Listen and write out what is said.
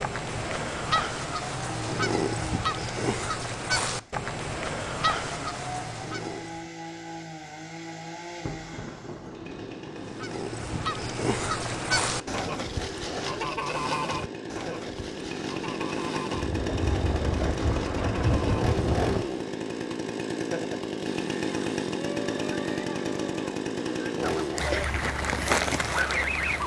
(no speech)